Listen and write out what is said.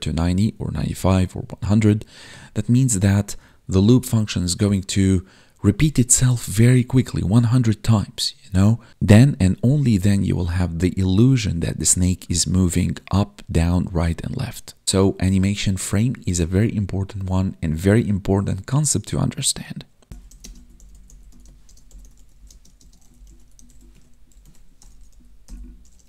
to 90 or 95 or 100, that means that the loop function is going to repeat itself very quickly, 100 times, you know? Then and only then you will have the illusion that the snake is moving up, down, right, and left. So animation frame is a very important one and very important concept to understand.